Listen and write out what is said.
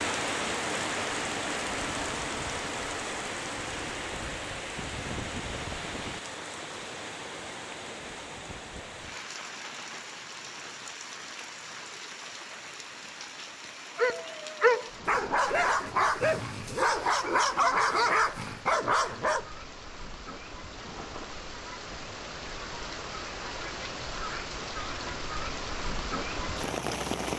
(no speech)